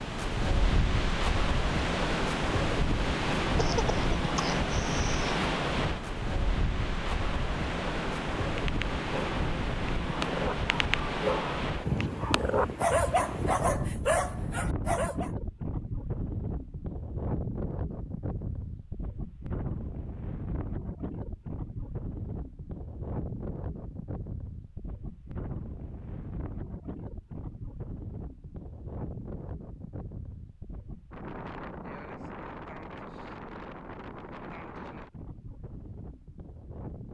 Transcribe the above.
(no speech)